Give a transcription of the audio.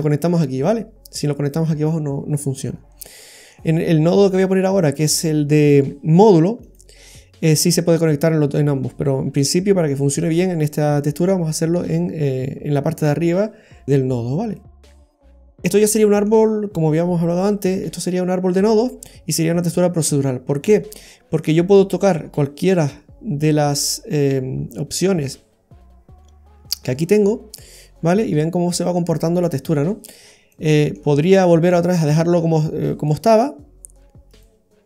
Lo conectamos aquí, ¿vale? Si lo conectamos aquí abajo no funciona. En el nodo que voy a poner ahora, que es el de módulo, sí se puede conectar en ambos, pero en principio para que funcione bien en esta textura vamos a hacerlo en la parte de arriba del nodo, ¿vale? Esto ya sería un árbol, como habíamos hablado antes, esto sería un árbol de nodos y sería una textura procedural. ¿Por qué? Porque yo puedo tocar cualquiera de las opciones que aquí tengo, ¿vale? Y vean cómo se va comportando la textura, ¿no? Podría volver otra vez a dejarlo como estaba,